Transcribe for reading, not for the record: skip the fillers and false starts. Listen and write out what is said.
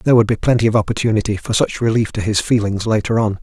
There would be plenty of opportunity for such relief to his feelings later on.